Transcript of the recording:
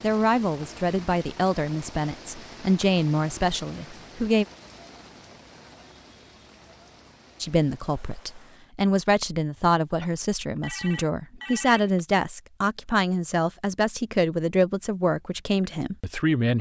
Their arrival was dreaded by the elder Miss Bennets, and Jane more especially, who gave she'd been the culprit, and was wretched in the thought of what her sister must endure. He sat at his desk, occupying himself as best he could with the driblets of work which came to him. 3 men